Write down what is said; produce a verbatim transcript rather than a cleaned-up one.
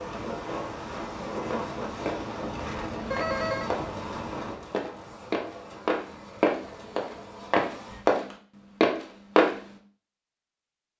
(no speech)